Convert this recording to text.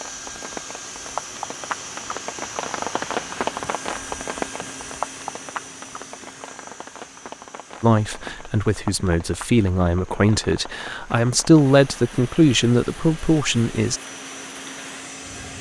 life, and with whose modes of feeling I am acquainted, I am still led to the conclusion that the proportion is